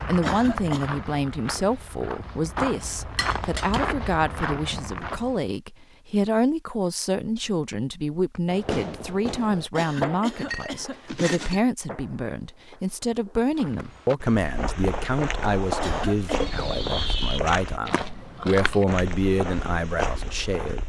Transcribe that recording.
And the one thing that he blamed himself for was this, that out of regard for the wishes of a colleague, he had only caused certain children to be whipped naked 3 times round the marketplace, where their parents had been burned, instead of burning them. For command, the account I was to give how I lost my right arm, wherefore my beard and eyebrows are shaved.